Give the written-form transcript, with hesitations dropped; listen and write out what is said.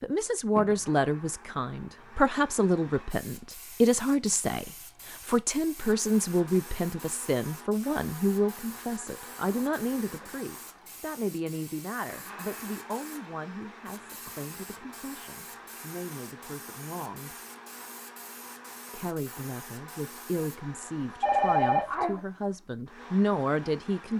But Mrs. Wardour's letter was kind, perhaps a little repentant. It is hard to say, for 10 persons will repent of a sin for one who will confess it. I do not mean to the priest. That may be an easy matter, but to the only one who has a claim to the confession, namely the person wronged. Carried the letter with ill-conceived triumph to her husband, nor did he